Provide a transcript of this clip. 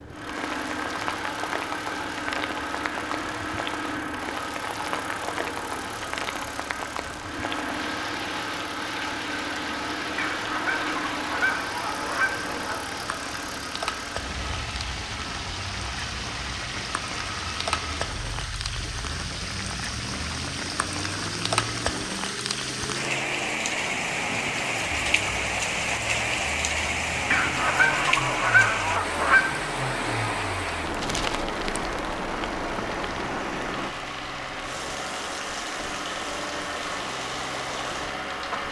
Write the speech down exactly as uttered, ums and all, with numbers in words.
(no speech)